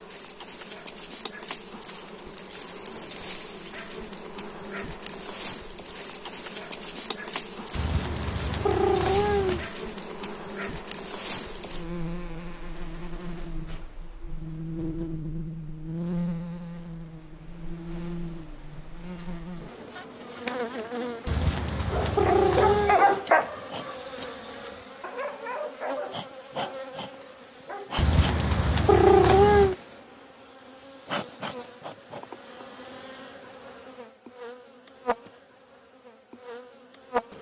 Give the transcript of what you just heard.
(no speech)